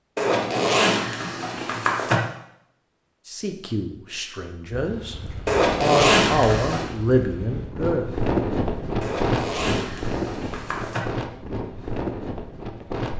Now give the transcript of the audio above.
Seek you, strangers, on our Libyan earth.